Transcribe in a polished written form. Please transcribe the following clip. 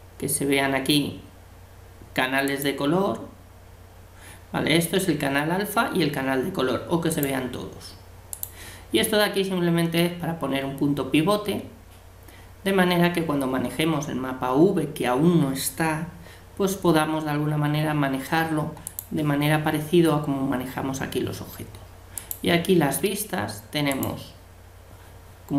que se vean aquí canales de color, ¿vale? Esto es el canal alfa y el canal de color, o que se vean todos. Y esto de aquí simplemente es para poner un punto pivote, de manera que cuando manejemos el mapa V, que aún no está, pues podamos de alguna manera manejarlo de manera parecida a como manejamos aquí los objetos. Y aquí las vistas tenemos